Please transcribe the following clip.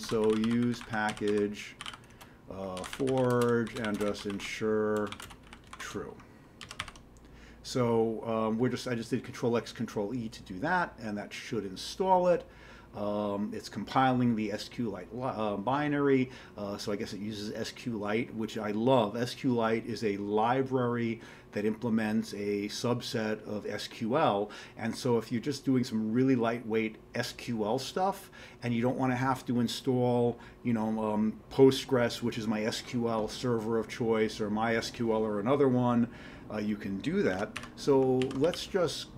So use package forge and just ensure true. So I just did Control-X, Control-E to do that, and that should install it. It's compiling the SQLite binary, so I guess it uses SQLite, which I love. SQLite is a library that implements a subset of SQL, and so if you're just doing some really lightweight SQL stuff and you don't want to have to install, you know, Postgres, which is my SQL server of choice, or MySQL or another one, you can do that. So let's just